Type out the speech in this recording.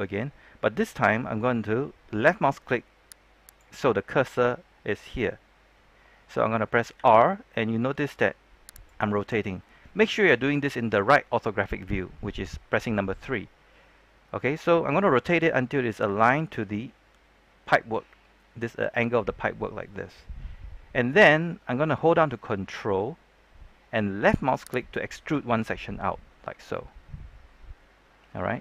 again, but this time I'm going to left mouse click so the cursor is here. So I'm going to press R, and you notice that I'm rotating. Make sure you're doing this in the right orthographic view, which is pressing number 3. Okay, so I'm going to rotate it until it's aligned to the pipework, this angle of the pipework like this. And then I'm going to hold down to Control and left mouse click to extrude one section out, like so. Alright,